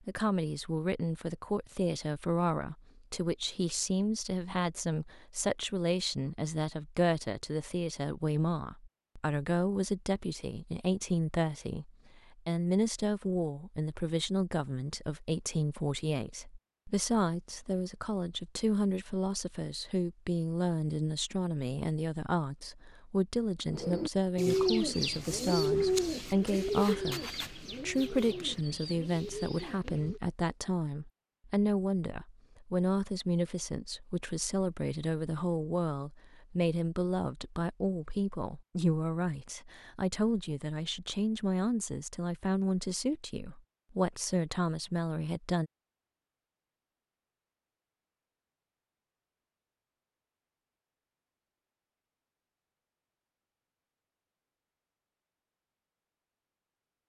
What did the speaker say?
The comedies were written for the court theatre of Ferrara, to which he seems to have had some such relation as that of Goethe to the theatre at Weimar. Arago was a deputy in 1830 and Minister of War in the Provisional Government of 1848. Besides, there was a college of 200 philosophers who, being learned in astronomy and the other arts, were diligent in observing the courses of the stars, and gave Arthur true predictions of the events that would happen at that time. And no wonder, when Arthur's munificence, which was celebrated over the whole world, made him beloved by all people. You are right. I told you that I should change my answers till I found one to suit you. What Sir Thomas Malory had done